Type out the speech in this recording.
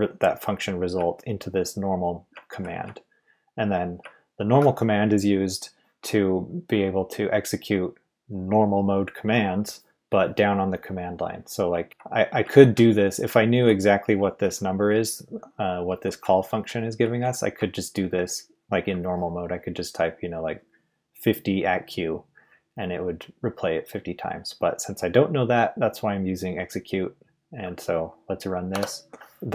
that function result into this normal command. And then the normal command is used to be able to execute normal mode commands, but down on the command line. So like I could do this if I knew exactly what this number is, what this call function is giving us. I could just do this like in normal mode. I could just type, you know, like 50 at Q, and it would replay it 50 times. But since I don't know that, that's why I'm using execute. And so let's run this.